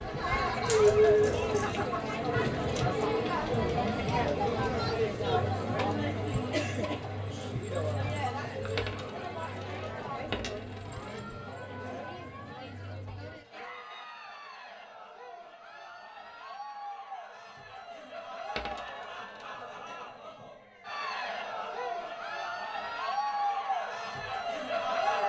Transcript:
(no speech)